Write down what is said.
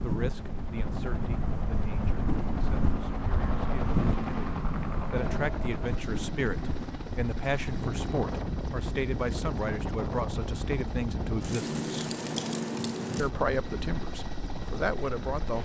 The risk, the uncertainty, the danger set the superior skill and ingenuity that attract the adventurous spirit, and the passion for sport are stated by some writers to have brought such a state of things into existence. Or pry up the timbers, for that would have brought the